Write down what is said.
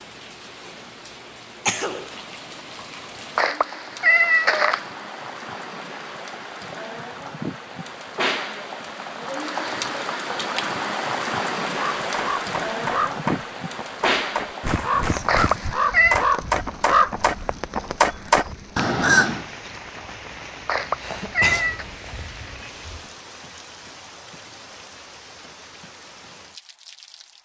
(no speech)